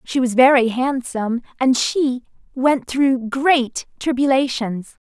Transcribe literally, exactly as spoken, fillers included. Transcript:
She was very handsome, and she went through great tribulations.